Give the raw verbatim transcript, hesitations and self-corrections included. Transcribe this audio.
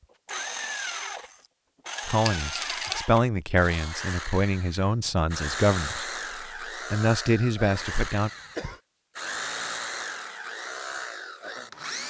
colonies, expelling the Carians and appointing his own sons as governors, and thus did his best to put down